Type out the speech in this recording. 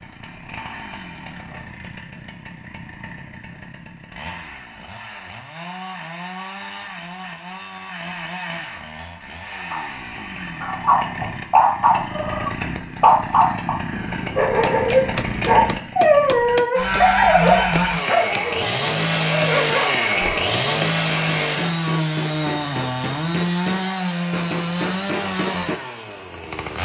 (no speech)